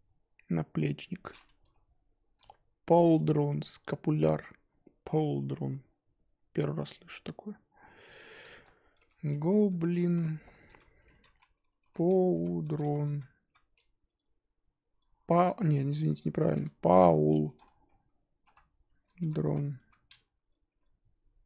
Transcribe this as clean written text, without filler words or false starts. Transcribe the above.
Наплечник. Полдрон, скапуляр. Полдрон. Первый раз слышу такое. Гоблин. Полдрон. Нет, извините, неправильно. Паул. Дрон.